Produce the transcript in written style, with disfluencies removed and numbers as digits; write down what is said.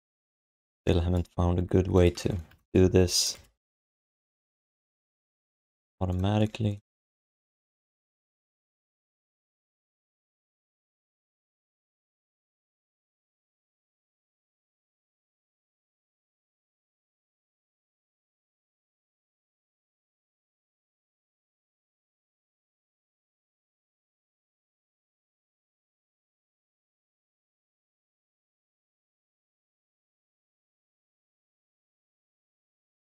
Still haven't found a good way to do this automatically.